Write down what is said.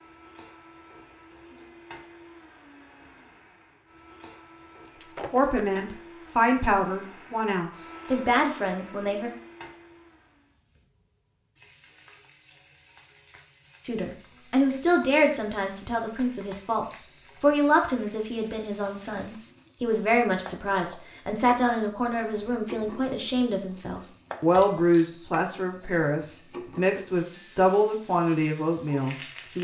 Orpiment, fine powder, 1 ounce. His bad friends, when they heard... Shooter, and who still dared sometimes to tell the prince of his faults, for he loved him as if he had been his own son. He was very much surprised, and sat down in a corner of his room feeling quite ashamed of himself. Well bruised plaster of Paris, mixed with double the quantity of oatmeal,